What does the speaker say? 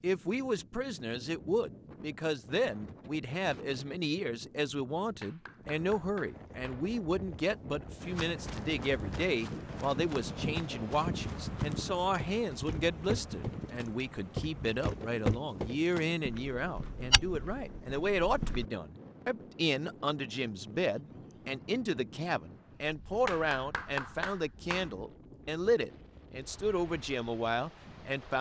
If we was prisoners, it would, because then we'd have as many years as we wanted and no hurry, and we wouldn't get but a few minutes to dig every day while they was changing watches, and so our hands wouldn't get blistered, and we could keep it up right along, year in and year out, and do it right, and the way it ought to be done. Crept in under Jim's bed and into the cabin and poured around and found a candle and lit it and stood over Jim a while and found